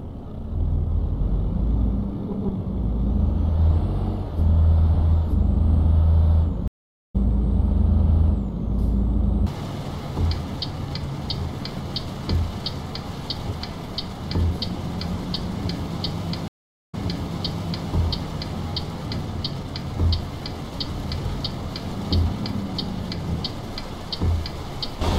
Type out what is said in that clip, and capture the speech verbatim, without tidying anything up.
(no speech)